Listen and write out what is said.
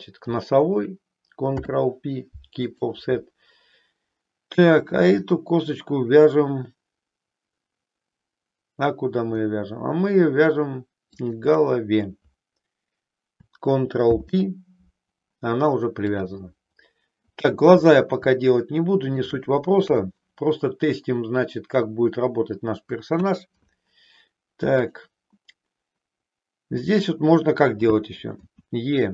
К носовой. Ctrl-P. Keep Offset. Так, а эту косточку вяжем. А куда мы ее вяжем? А мы ее вяжем к голове. Ctrl-P. Она уже привязана. Так, глаза я пока делать не буду, не суть вопроса. Просто тестим, значит, как будет работать наш персонаж. Так. Здесь вот можно как делать еще.